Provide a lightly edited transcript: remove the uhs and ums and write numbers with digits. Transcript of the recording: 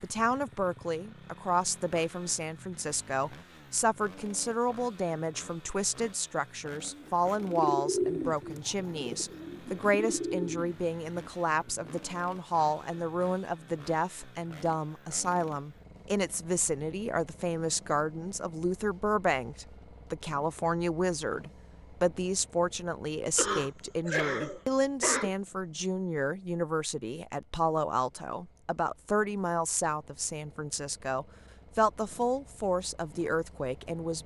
The town of Berkeley, across the bay from San Francisco, suffered considerable damage from twisted structures, fallen walls, and broken chimneys, the greatest injury being in the collapse of the town hall and the ruin of the deaf and dumb asylum. In its vicinity are the famous gardens of Luther Burbank, the California Wizard, but these fortunately escaped injury. Leland Stanford Jr. University at Palo Alto, about 30 miles south of San Francisco, felt the full force of the earthquake and was